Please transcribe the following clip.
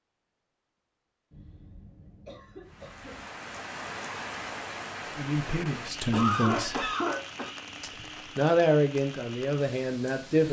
An imperious tone of voice. Not arrogant, on the other hand, not difficult.